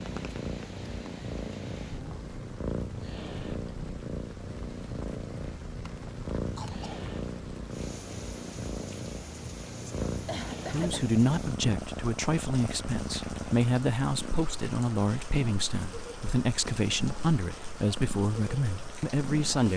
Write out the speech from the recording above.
Those who do not object to a trifling expense may have the house posted on a large paving stone with an excavation under it, as before recommended. Every Sunday,